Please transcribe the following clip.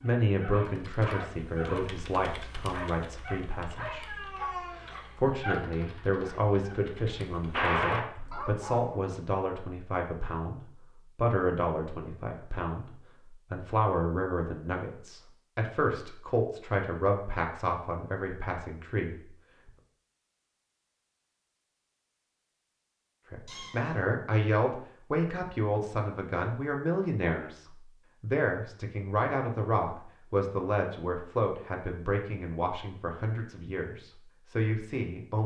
Many a broken treasure seeker owed his life to Tom Wright's free passage. Fortunately, there was always good fishing on the Fraser, but salt was $1.25 a pound, butter $1.25 a pound, and flour rarer than nuggets. At first, colts tried to rub packs off on every passing tree. "Matter," I yelled. "Wake up, you old son of a gun, we are millionaires." There, sticking right out of the rock, was the ledge where float had been breaking and washing for hundreds of years. So you see,